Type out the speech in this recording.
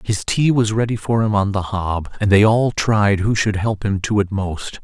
His tea was ready for him on the hob, and they all tried who should help him to it most.